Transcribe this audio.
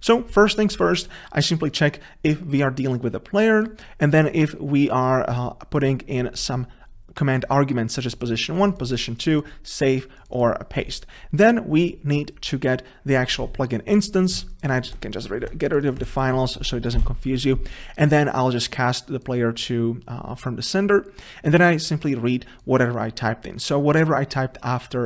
So first things first, I simply check if we are dealing with a player, and then if we are putting in some command arguments such as position 1, position 2, save, or paste. Then we need to get the actual plugin instance, and I can just get rid of the finals so it doesn't confuse you. And then I'll just cast the player to from the sender, and then I simply read whatever I typed in. So whatever I typed after